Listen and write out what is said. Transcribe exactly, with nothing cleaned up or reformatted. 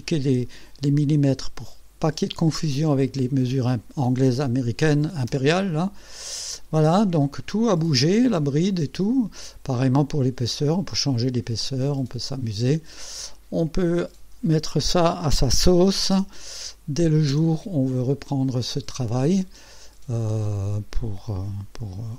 les, les millimètres pour pas qu'il y ait de confusion avec les mesures anglaises, américaines, impériales. Là. Voilà, donc tout a bougé, la bride et tout. Pareillement pour l'épaisseur, on peut changer l'épaisseur, on peut s'amuser. On peut mettre ça à sa sauce dès le jour où on veut reprendre ce travail euh, pour, pour